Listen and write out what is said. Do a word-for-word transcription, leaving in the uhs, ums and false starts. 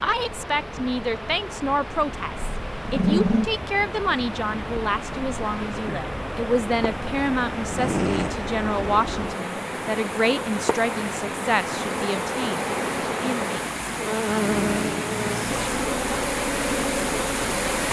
I expect neither thanks nor protests. If you take care of the money, John, it will last you as long as you live. It was then of paramount necessity to General Washington that a great and striking success should be obtained in the